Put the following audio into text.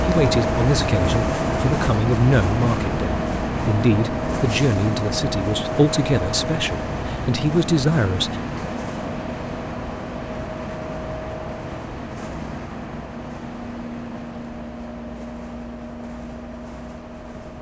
He waited on this occasion for the coming of no market day. Indeed, the journey into the city was altogether special, and he was desirous